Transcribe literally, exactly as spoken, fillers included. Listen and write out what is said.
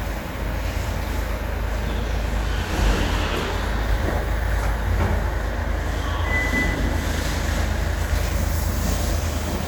(no speech)